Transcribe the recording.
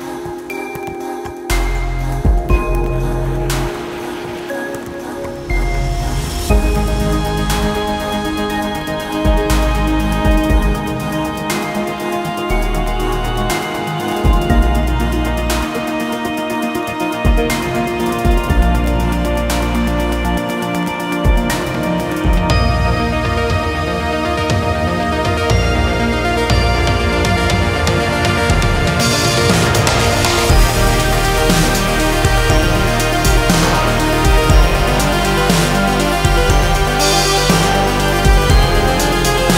(no speech)